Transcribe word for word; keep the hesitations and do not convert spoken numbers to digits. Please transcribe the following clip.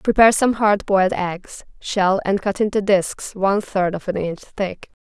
Prepare some hard-boiled eggs, shell and cut into discs one third of an inch thick.